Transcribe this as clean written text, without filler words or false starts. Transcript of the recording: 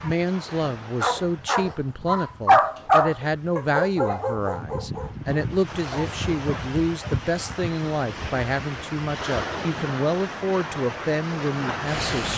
Man's love was so cheap and plentiful that it had no value in her eyes, and it looked as if she would lose the best thing in life by having too much of it. You can well afford to offend when you have so